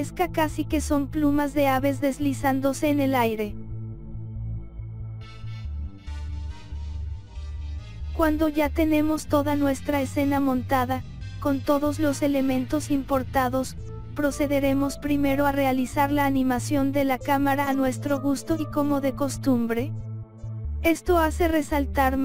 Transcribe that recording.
Casi que son plumas de aves deslizándose en el aire. Cuando ya tenemos toda nuestra escena montada, con todos los elementos importados, procederemos primero a realizar la animación de la cámara a nuestro gusto y como de costumbre. Esto hace resaltar